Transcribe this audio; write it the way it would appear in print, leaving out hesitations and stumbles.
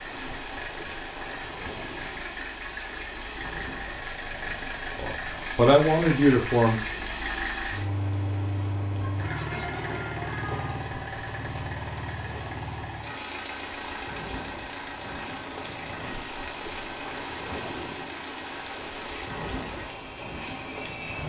But I wanted you to form...